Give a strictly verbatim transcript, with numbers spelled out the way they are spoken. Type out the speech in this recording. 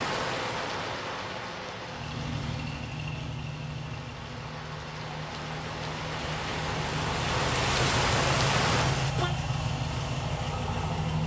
(no speech)